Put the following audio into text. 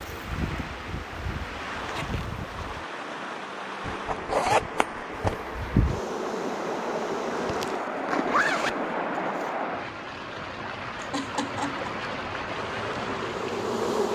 (no speech)